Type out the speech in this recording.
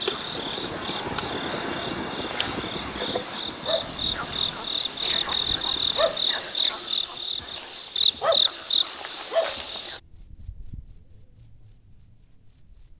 (no speech)